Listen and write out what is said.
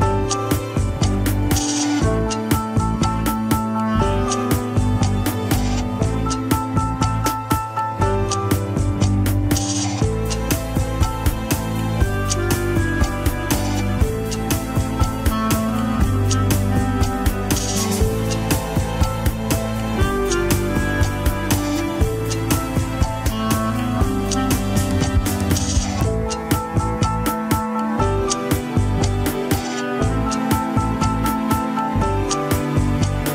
(no speech)